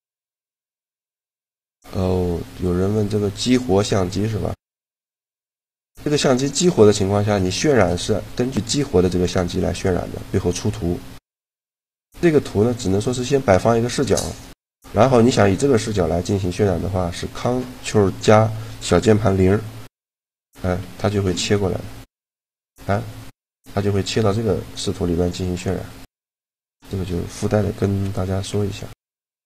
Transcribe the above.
有人问这个激活相机是吧？这个相机激活的情况下，你渲染是根据激活的这个相机来渲染的，最后出图。这个图呢，只能说是先摆放一个视角，然后你想以这个视角来进行渲染的话，是 Ctrl 加小键盘0，它就会切过来，它就会切到这个视图里面进行渲染。这个就附带的跟大家说一下。